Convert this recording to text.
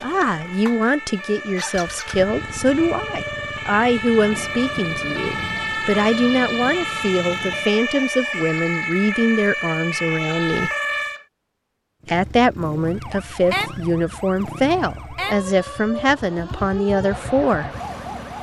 You want to get yourselves killed? So do I who am speaking to you. But I do not want to feel the phantoms of women wreathing their arms around me. At that moment, a fifth uniform fell, as if from heaven upon the other four.